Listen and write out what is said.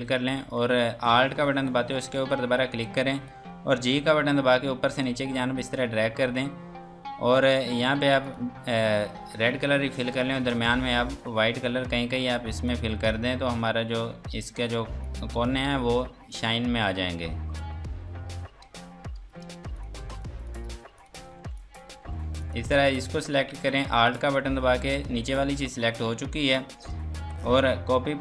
कर लें और आल्ट का बटन दबाते हुए उसके ऊपर दोबारा क्लिक करें और जी का बटन दबा के ऊपर से नीचे की जानिब इस तरह ड्रैग कर दें और यहाँ पे आप रेड कलर ही फिल कर लें और दरमियान में आप वाइट कलर कहीं आप इसमें फिल कर दें तो हमारा जो इसके जो कोने हैं वो शाइन में आ जाएंगे। इस तरह इसको सिलेक्ट करें, आल्ट का बटन दबा के नीचे वाली चीज़ सिलेक्ट हो चुकी है और कॉपी